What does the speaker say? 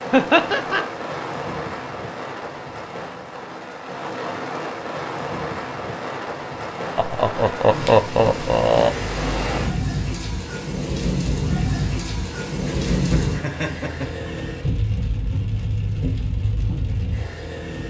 (no speech)